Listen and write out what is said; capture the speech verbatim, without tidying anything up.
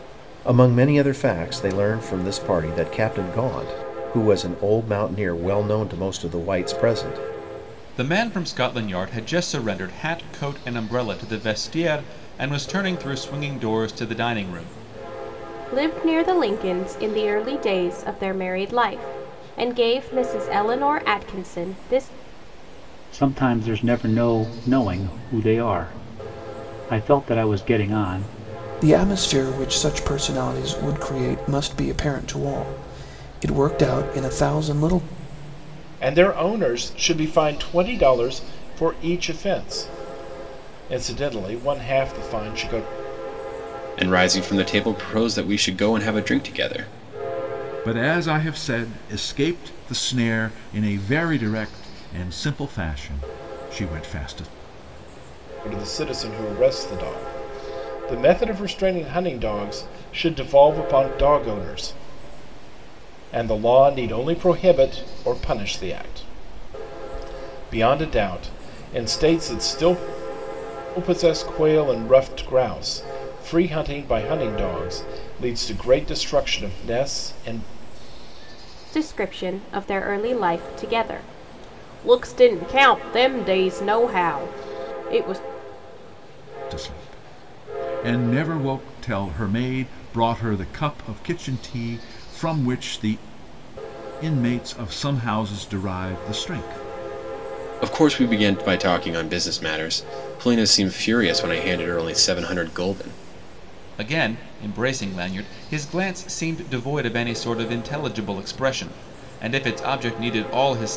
Among many other facts, they learned from this party that Captain Gaunt, who was an old mountaineer well known to most of the whites present. The man from Scotland Yard had just surrendered hat, coat, and umbrella to the vestiaire and was turning through swinging doors to the dining room. Lived near the Lincolns in the early days of their married life, and gave Missus Eleanor Atkinson this. Sometimes there's never no knowing who they are. I felt that I was getting on. The atmosphere which such personalities would create must be apparent to all. It worked out in a thousand little. And their owners should be fined twenty dollars for each offense. Incidentally, one half the fine should go. And rising from the table proposed that we should go and have a drink together. But as I have said, escaped the snare in a very direct and simple fashion. She went fastest. To the citizen who arrests the dog. The method of restraining hunting dogs should devolve upon dog owners, and the law need only prohibit or punish the act. Beyond a doubt, in states that still possess quail and ruffed grouse, free hunting by hunting dogs leads to great destruction of nests and. Description of their early life together. Looks didn't count them days nohow. It was to sleep, and never woke till her maid brought her the cup of kitchen tea from which the inmates of some houses derive the strength. Of course we began by talking on business matters. Polina seemed furious when I handed her only seven hundred gulden. Again, embracing Lanyard, his glance seemed devoid of any sort of intelligible expression, and if its object needed all his